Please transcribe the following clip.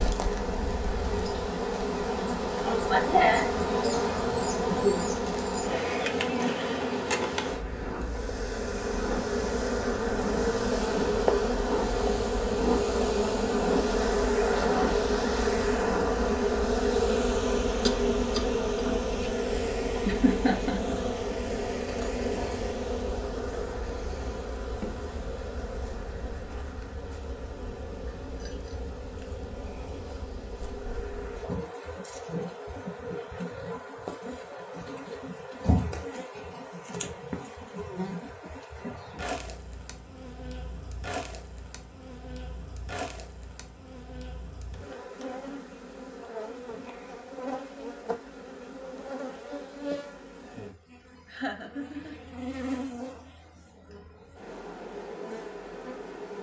(no speech)